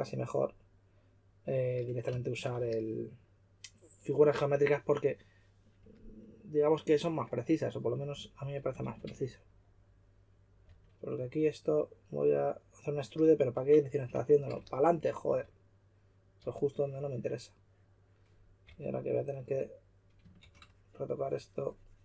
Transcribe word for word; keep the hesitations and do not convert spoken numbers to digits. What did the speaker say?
casi mejor eh, directamente usar el figuras geométricas porque digamos que son más precisas, o por lo menos a mí me parece más preciso. Porque aquí esto voy a hacer un extrude, pero ¿para qué intención está haciéndolo? Para adelante, joder. Pues justo donde no me interesa. Y ahora que voy a tener que retocar esto